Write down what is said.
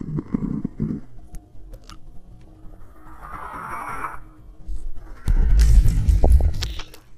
(no speech)